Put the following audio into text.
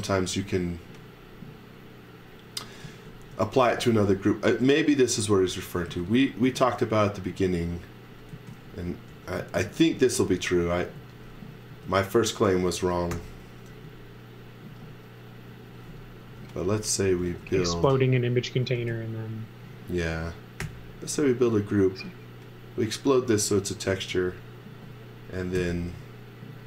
Sometimes you can apply it to another group. Maybe this is what he's referring to. We talked about at the beginning, and I think this will be true. My first claim was wrong. But let's say we build... Exploding an image container and then... Yeah. Let's say we build a group. We explode this so it's a texture. And then